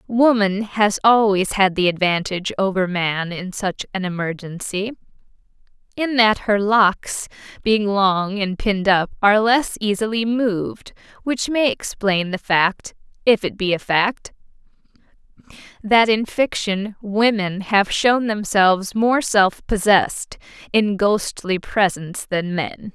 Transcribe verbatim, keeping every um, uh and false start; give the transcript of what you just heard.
Woman has always had the advantage over man in such an emergency, in that her locks, being long and pinned up, are less easily moved, which may explain the fact, if it be a fact, that in fiction women have shown themselves more self-possessed in ghostly presence than men.